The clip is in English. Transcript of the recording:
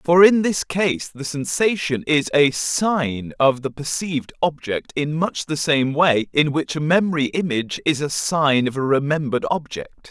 For in this case, the sensation is a sign of the perceived object in much the same way in which a memory image is a sign of a remembered object.